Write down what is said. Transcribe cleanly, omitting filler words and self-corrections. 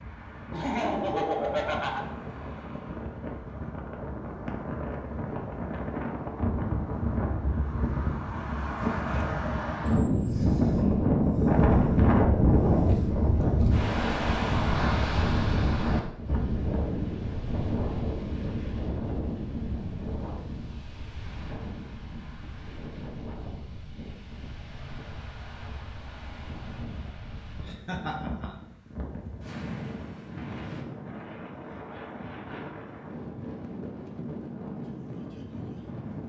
(no speech)